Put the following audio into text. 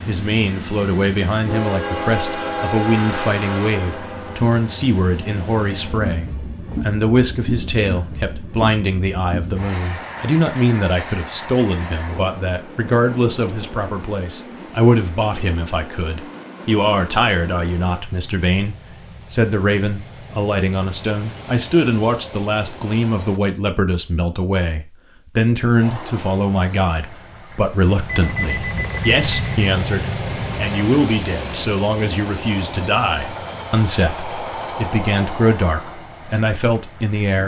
His mane flowed away behind him like the crest of a wind-fighting wave, torn seaward in hoary spray, and the whisk of his tail kept blinding the eye of the moon. I do not mean that I could have stolen him, but that, regardless of his proper place, I would have bought him if I could. "You are tired, are you not, Mr. Vane?" said the raven, alighting on a stone. I stood and watched the last gleam of the white leopardess melt away, then turned to follow my guide, but reluctantly. "Yes," he answered, "and you will be dead so long as you refuse to die." Sunset. It began to grow dark, and I felt in the air